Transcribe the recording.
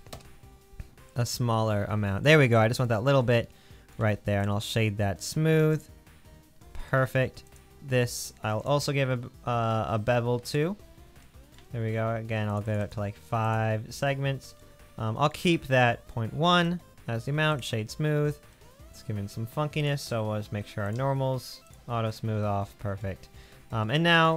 a smaller amount. There we go. I just want that little bit right there, and I'll shade that smooth. Perfect. This I'll also give a bevel to. There we go. Again, I'll give it to like 5 segments. I'll keep that 0.1 as the amount. Shade smooth. Let's give it some funkiness. So let's make sure our normals auto smooth off. Perfect. And now